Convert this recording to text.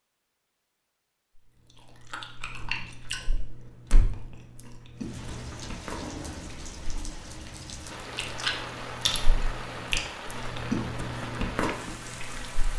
(no speech)